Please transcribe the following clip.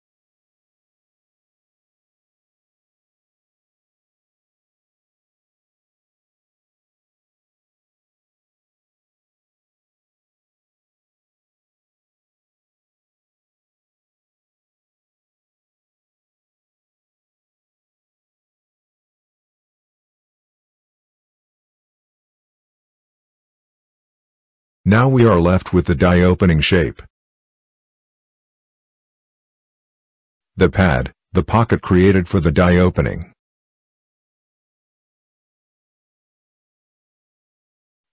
Now we are left with the die opening shape. The pad, the pocket created for the die opening.